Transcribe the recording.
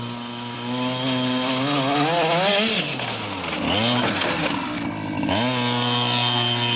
(no speech)